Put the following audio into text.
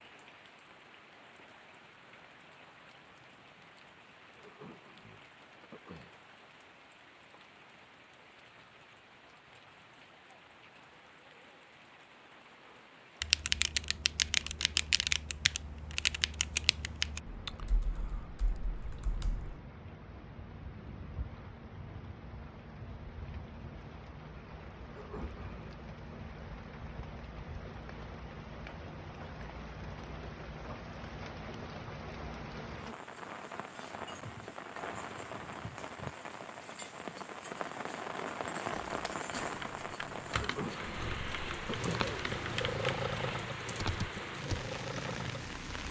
(no speech)